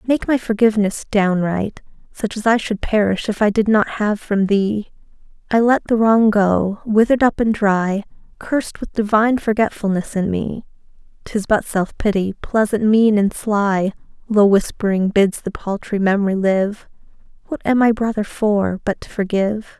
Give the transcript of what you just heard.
Make my forgiveness downright, such as I should perish if I did not have from thee. I let the wrong go, withered up and dry, cursed with divine forgetfulness in me. 'Tis but self-pity, pleasant, mean, and sly, low whispering bids the paltry memory live. What am I brother for, but to forgive?